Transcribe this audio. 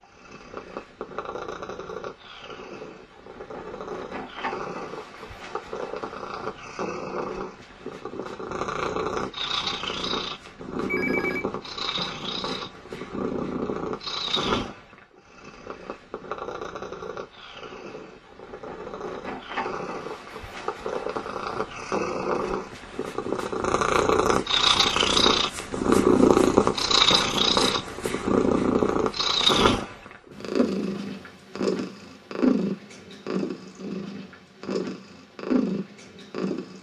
(no speech)